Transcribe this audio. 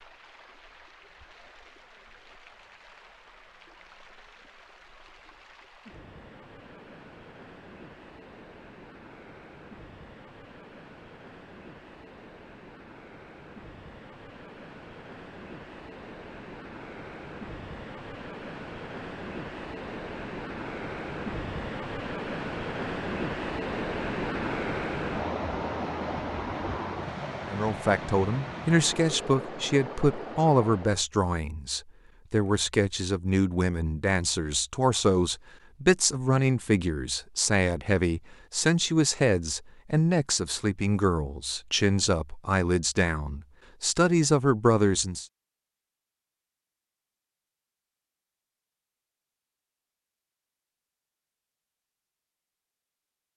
Factotum. In her sketchbook, she had put all of her best drawings. There were sketches of nude women, dancers, torsos, bits of running figures, sad, heavy, sensuous heads, and necks of sleeping girls, chins up, eyelids down, studies of her brothers and